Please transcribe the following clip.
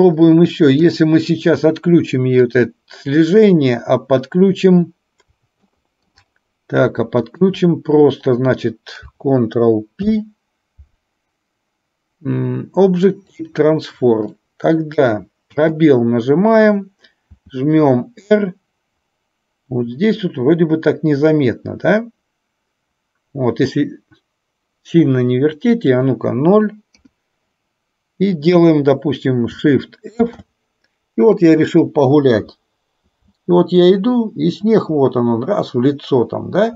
Попробуем еще. Если мы сейчас отключим ей вот это слежение, а подключим... Так, а подключим просто, значит, Ctrl-P, Object Transform. Тогда пробел нажимаем, жмем R. Вот здесь вот вроде бы так незаметно, да? Вот, если сильно не вертите, а ну-ка 0. И делаем, допустим, Shift-F. И вот я решил погулять. И вот я иду, и снег, вот он раз в лицо там, да?